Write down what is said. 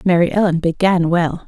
Mary Ellen began well.